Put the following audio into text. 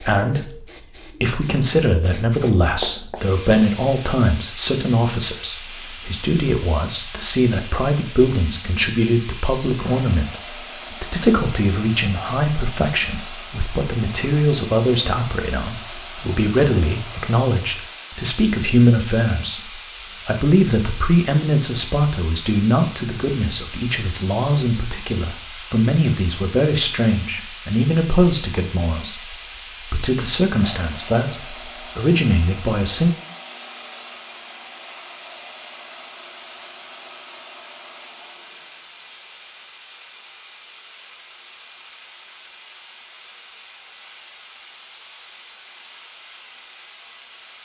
And if we consider that nevertheless there have been at all times certain officers whose duty it was to see that private buildings contributed to public ornament, the difficulty of reaching high perfection with but the materials of others to operate on will be readily acknowledged. To speak of human affairs, I believe that the preeminence of Sparta was due not to the goodness of each of its laws in particular, for many of these were very strange and even opposed to good morals, but to the circumstance that, originated by a single